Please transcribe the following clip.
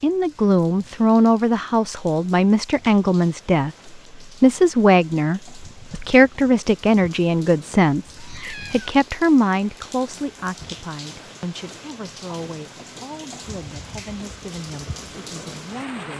In the gloom thrown over the household by Mr. Engelman's death, Mrs. Wagner, with characteristic energy and good sense, had kept her mind closely occupied and should never throw away all good that heaven has given him, which is of one day